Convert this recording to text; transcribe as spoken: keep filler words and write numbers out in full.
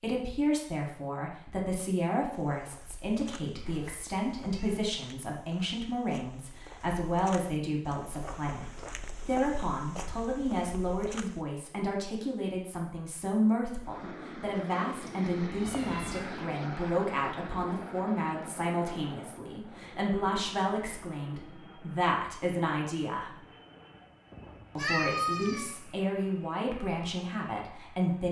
It appears, therefore, that the Sierra forests indicate the extent and positions of ancient moraines as well as they do belts of climate. Thereupon, Ptolemaeus lowered his voice and articulated something so mirthful that a vast and enthusiastic grin broke out upon the four mouths simultaneously, and Blachevelle exclaimed, "That is an idea!" For its loose, airy, wide-branching habit and thin